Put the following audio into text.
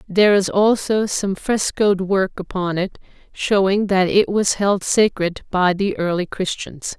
There is also some frescoed work upon it, showing that it was held sacred by the early Christians.